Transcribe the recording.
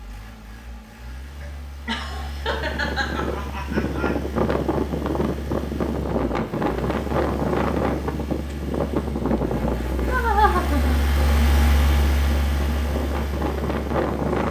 (no speech)